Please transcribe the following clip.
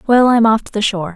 Well, I'm off to the shore.